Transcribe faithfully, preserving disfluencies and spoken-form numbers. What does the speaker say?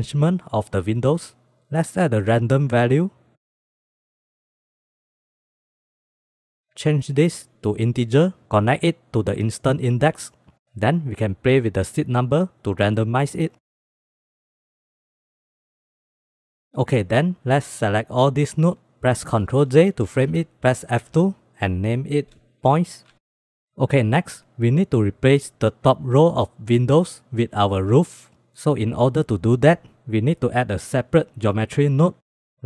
arrangement of the windows. Let's add a random value. Change this to integer, connect it to the instance index. Then we can play with the seed number to randomize it. Okay, then let's select all these nodes, press control J to frame it, press F two and name it points. Okay, next we need to replace the top row of windows with our roof. So in order to do that, we need to add a separate geometry node.